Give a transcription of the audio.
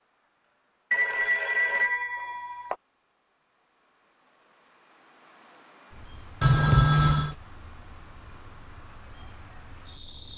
(no speech)